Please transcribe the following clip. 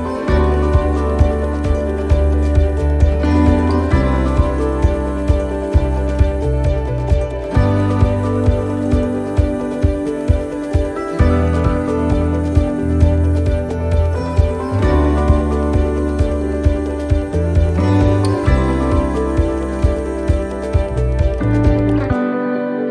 (no speech)